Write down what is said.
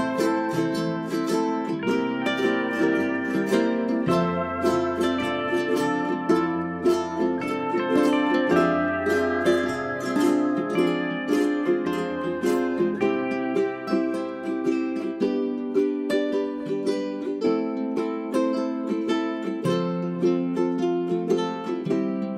(no speech)